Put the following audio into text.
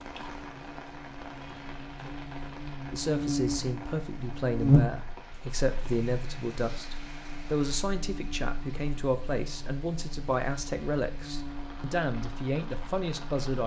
The surfaces seemed perfectly plain and bare, except for the inevitable dust. There was a scientific chap who came to our place and wanted to buy Aztec relics. Damned if he ain't the funniest buzzard